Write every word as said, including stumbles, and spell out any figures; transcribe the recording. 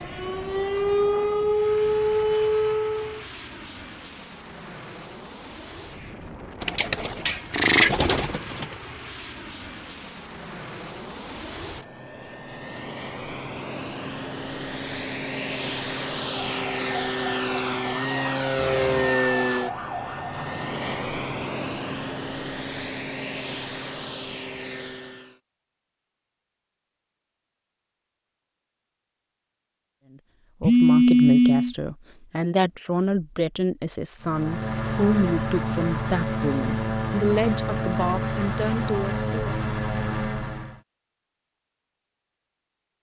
Of Market Milcaster, and that Ronald Breton is his son, whom you took from that woman. The ledge of the box and turned towards Paul.